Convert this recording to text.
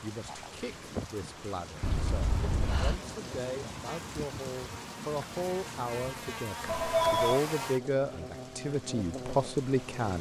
you must kick this bladder. So, once a day, about your hole for a whole hour together, with all the vigor and activity you possibly can.